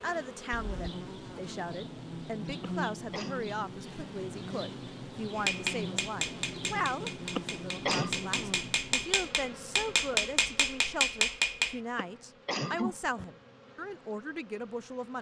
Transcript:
Out of the town with it, they shouted, and Big Klaus had to hurry off as quickly as he could if he wanted to save his life. Well, said Little Klaus at last, if you have been so good as to give me shelter tonight, I will sell him in order to get a bushel of money.